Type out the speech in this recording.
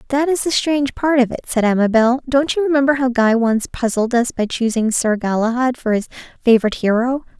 "That is the strange part of it," said Amabel. "Don't you remember how Guy once puzzled us by choosing Sir Galahad for his favorite hero?